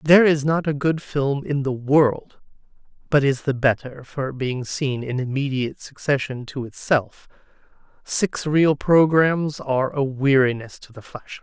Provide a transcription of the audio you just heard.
There is not a good film in the world, but is the better for being seen in immediate succession to itself. 6 reel programs are a weariness to the flesh.